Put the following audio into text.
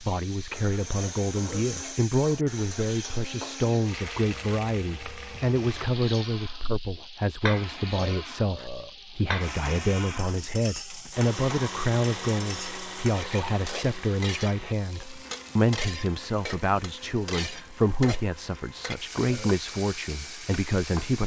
body was carried upon a golden bier, embroidered with very precious stones of great variety, and it was covered over with purple, as well as the body itself. He had a diadem upon his head, and above it a crown of gold. He also had a scepter in his right hand. Lamenting himself about his children, from whom he had suffered such great misfortune, and because Antipater